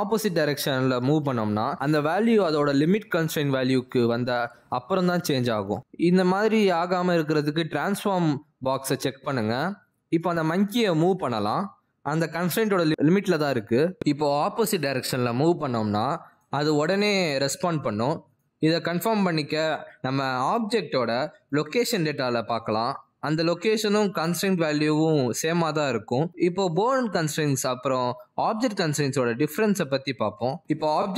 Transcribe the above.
Opposite டைரக்ஷன்ல move பண்ணோம்னா அந்த வேல்யூ அதோட லிமிட் கன்ஸ்ட்ரெயின் வேல்யூக்கு வந்த அப்புறம் தான் சேஞ்ச் ஆகும். இந்த மாதிரி ஆகாமல் இருக்கிறதுக்கு டிரான்ஸ்ஃபார்ம் பாக்ஸை செக் பண்ணுங்க. இப்போ அந்த மங்கியை மூவ் பண்ணலாம், அந்த கன்ஸ்ட்ரெயின்ட்டோட லிமிட்ல தான் இருக்கு. இப்போ ஆப்போசிட் டைரக்ஷன்ல மூவ் பண்ணோம்னா அது உடனே ரெஸ்பாண்ட் பண்ணும். இதை கன்ஃபார்ம் பண்ணிக்க நம்ம ஆப்ஜெக்டோட லொக்கேஷன் டேட்டாவில் பார்க்கலாம். அந்த லொக்கேஷனும் கன்ஸ்ட்ரெயின்ட் வேல்யூவும் சேமாக தான் இருக்கும். இப்போ போர்ன் கன்ஸ்ட்ரெயின்ஸ் அப்புறம் ஆப்ஜெக்ட் கன்ஸ்ட்ரெயின்ஸோட டிஃப்ரென்ஸை பற்றி பார்ப்போம். இப்போ